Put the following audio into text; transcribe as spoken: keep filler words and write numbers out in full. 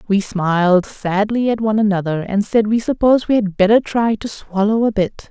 We smiled sadly at one another and said we supposed we had better try to swallow a bit.